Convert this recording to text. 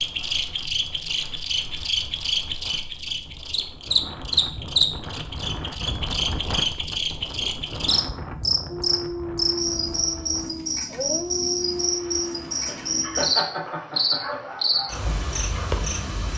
(no speech)